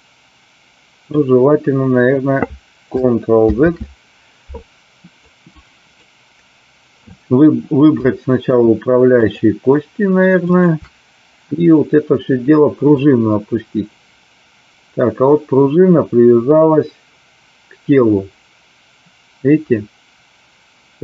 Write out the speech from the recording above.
Но желательно, наверное, Ctrl-Z. Выбрать сначала управляющие кости, наверное. И вот это все дело пружину опустить. Так, а вот пружина привязалась к телу. Видите?